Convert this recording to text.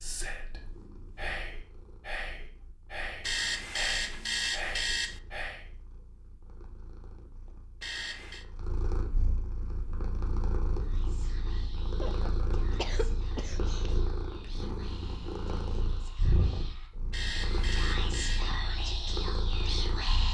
Sit. Hey, hey, hey, hey, hey, hey.